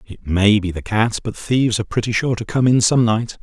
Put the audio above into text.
It may be the cat, but thieves are pretty sure to come in some night.